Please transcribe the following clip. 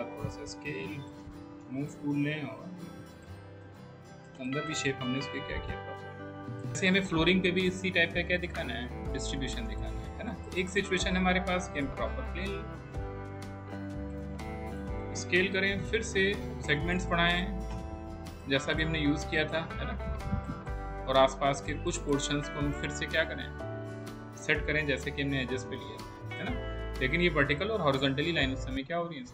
थोड़ा सा scale move tool लें और अंदर भी शेप हमने इसके क्या किया प्रॉपर। जैसे हमें फ्लोरिंग पे भी इसी टाइप का क्या दिखाना है, डिस्ट्रीब्यूशन दिखाना है ना। एक सिचुएशन हमारे पास कि हम प्रॉपर प्लेन स्केल करें, फिर से सेगमेंट्स बढ़ाएं जैसा भी हमने यूज़ किया था, है ना। और आसपास के कुछ पोर्शंस को हम फिर से क्या करें, सेट करें जैसे कि हमने एजेस पे लिया, है ना। लेकिन ये वर्टिकल और हॉरिजॉन्टली लाइन उस समय क्या हो रही है,